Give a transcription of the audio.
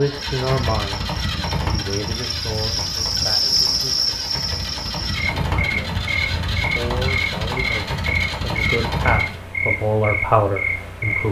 Wits in our barn, he waded ashore as fast as he could. 4 solid eggs from a good path of all our powder improved.